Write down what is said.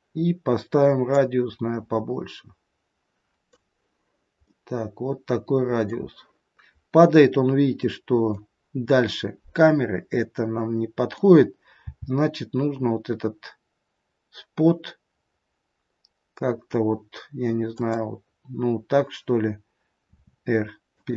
И поставим радиусное побольше. Так, вот такой радиус. Падает он, видите, что дальше камеры. Это нам не подходит. Значит, нужно вот этот спот как-то вот, я не знаю, вот, ну так что ли, R.